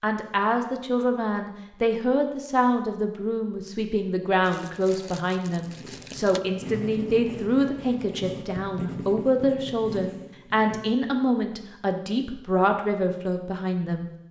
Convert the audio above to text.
And as the children ran, they heard the sound of the broom sweeping the ground close behind them. So instantly they threw the handkerchief down over their shoulder, and in a moment a deep, broad river flowed behind them.